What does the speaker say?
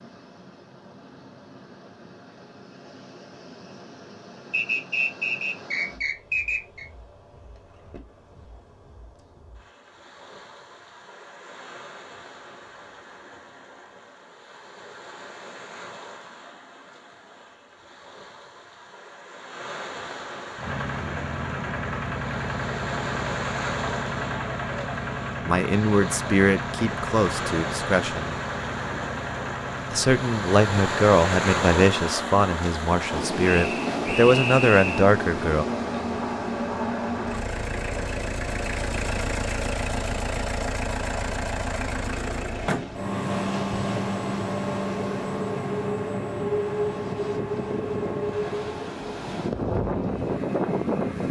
My inward spirit keep close to discretion. A certain light-haired girl had made Vivacious fawn in his martial spirit, but there was another and darker girl.